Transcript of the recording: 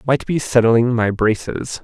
Might be settling my braces.